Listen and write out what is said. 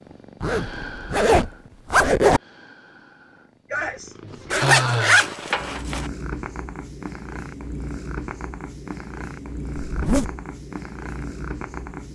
Guys!